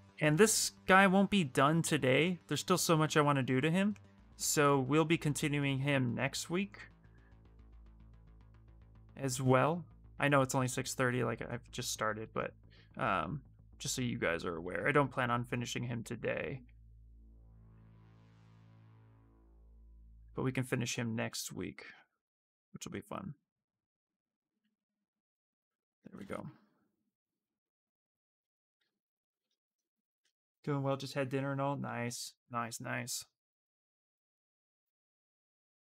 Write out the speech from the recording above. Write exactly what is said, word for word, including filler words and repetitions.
And this guy won't be done today. There's still so much I want to do to him. So we'll be continuing him next week as well. I know it's only six thirty, like I've just started, but um, just so you guys are aware, I don't plan on finishing him today. But we can finish him next week, which will be fun. There we go. Doing well, just had dinner and all. Nice, nice, nice.